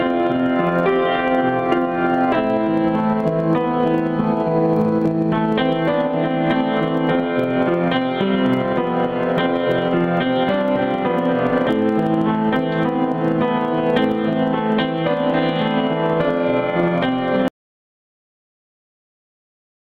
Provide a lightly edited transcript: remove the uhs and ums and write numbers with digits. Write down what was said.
(no speech)